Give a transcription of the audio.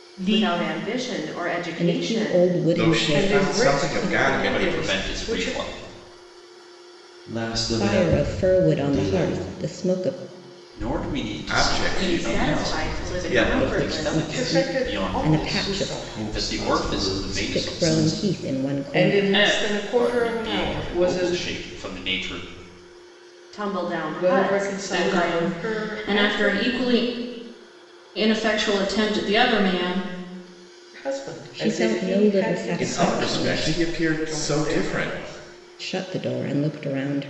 without ambition or And a cute education. old wooden Though she And found there's rich something of God in him to prevent his free fall. Last of fire it. of fir wood on the hearth, the smoke of Nor do we need to Object. And he's satisfied to live in Yeah, but comfort. and a patch of As the orifice of the maid's thick-grown heath in one corner. And in less than a quarter of an hour was a shape from the nature tumble down well huts reconciled that of her, and after an equally ineffectual attempt at the other man, husband. She felt no little In other satisfaction. respects, he appeared so different. Shut the door and looked around her.